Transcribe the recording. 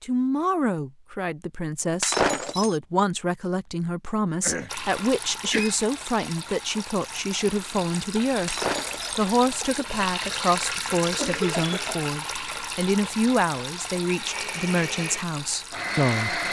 "Tomorrow!" cried the princess, all at once recollecting her promise, at which she was so frightened that she thought she should have fallen to the earth. The horse took a path across the forest of his own accord, and in a few hours they reached the merchant's house.